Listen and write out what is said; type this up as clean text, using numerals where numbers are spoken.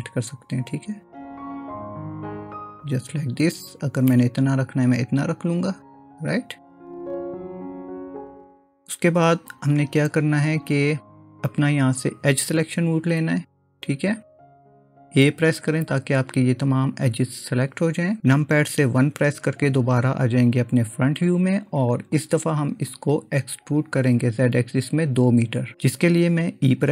कर सकते हैं, ठीक है, जस्ट लाइक दिस। अगर मैंने इतना रखना है मैं इतना रख लूँगा, राइट। उसके बाद हमने क्या करना है कि अपना यहाँ से एज सिलेक्शन मोड लेना है, ठीक है। ए प्रेस करें ताकि आपके ये तमाम एजेस सेलेक्ट हो जाएं। नमपैड से 1 प्रेस करके दोबारा आ जाएंगे अपने फ्रंट व्यू में और इस दफ़ा हम इसको एक्सट्रूड करेंगे Z एक्सिस में 2 मीटर, जिसके लिए मैं ई